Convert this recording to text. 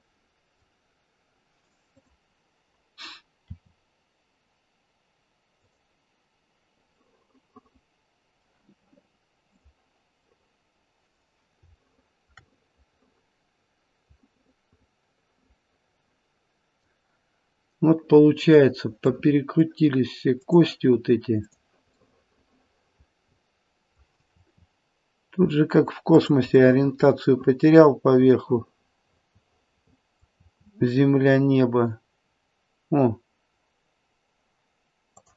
Вот получается, поперекрутились все кости вот эти. Тут же как в космосе ориентацию потерял по верху. Земля, небо. О.